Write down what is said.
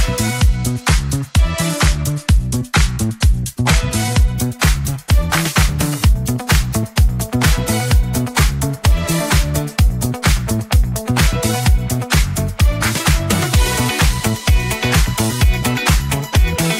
(no speech)